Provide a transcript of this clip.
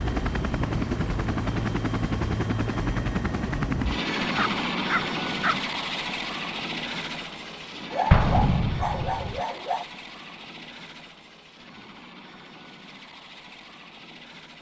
(no speech)